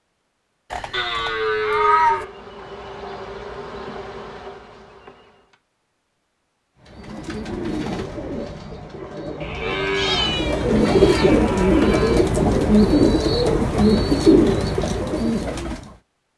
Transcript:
(no speech)